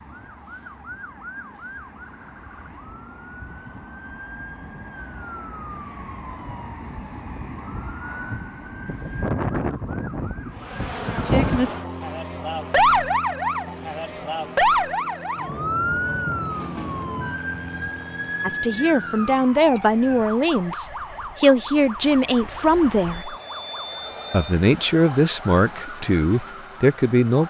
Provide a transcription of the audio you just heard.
Has to hear from down there by New Orleans. He'll hear Jim ain't from there. Of the nature of this mark, too, there could be no